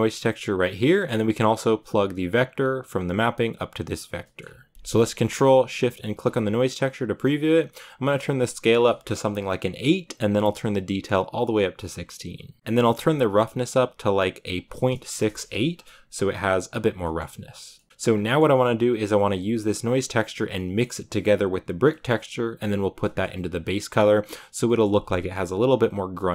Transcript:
noise texture right here, and then we can also plug the vector from the mapping up to this vector. So let's Control Shift and click on the noise texture to preview it. I'm going to turn the scale up to something like an 8, and then I'll turn the detail all the way up to 16. And then I'll turn the roughness up to like a 0.68, so it has a bit more roughness. So now what I want to do is I want to use this noise texture and mix it together with the brick texture, and then we'll put that into the base color so it'll look like it has a little bit more grunt